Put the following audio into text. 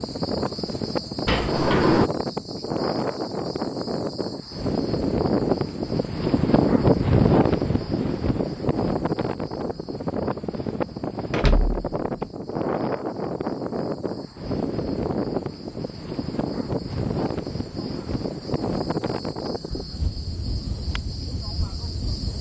(no speech)